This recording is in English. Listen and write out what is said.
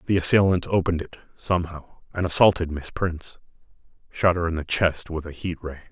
The assailant opened it, somehow, and assaulted Miss Prince. Shot her in the chest with a heat ray.